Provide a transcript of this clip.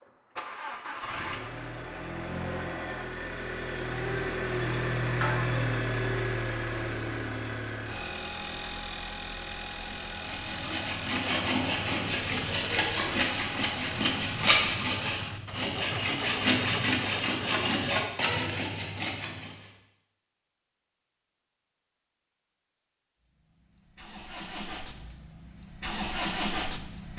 (no speech)